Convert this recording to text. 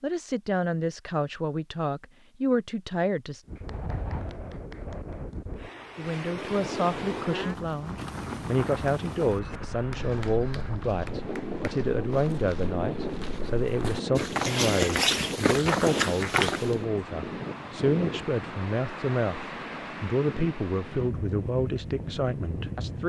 Let us sit down on this couch while we talk. You are too tired to... The window to a softly cushioned lounge. When he got out indoors, the sun shone warm and bright, but it had rained overnight, so that it was soft and rosy, and all the bog-holes were full of water. Soon it spread from mouth to mouth, and all the people were filled with the wildest excitement.